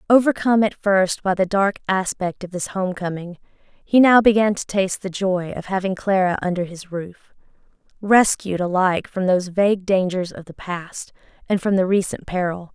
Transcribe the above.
Overcome at first by the dark aspect of this homecoming, he now began to taste the joy of having Clara under his roof. Rescued alike from those vague dangers of the past and from the recent peril,